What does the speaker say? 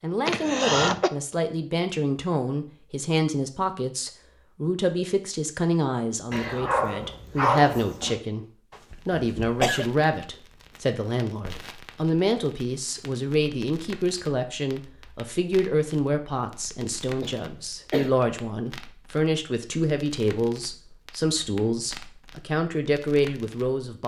and laughing a little, in a slightly bantering tone, his hands in his pockets, Rouletabille fixed his cunning eyes on the great Fred. "We have no chicken, not even a wretched rabbit," said the landlord. On the mantelpiece was arrayed the innkeeper's collection of figured earthenware pots and stone jugs, a large one, furnished with 2 heavy tables, some stools, a counter decorated with rows of